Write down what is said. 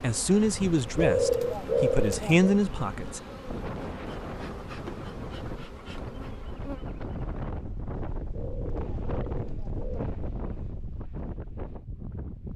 As soon as he was dressed, he put his hands in his pockets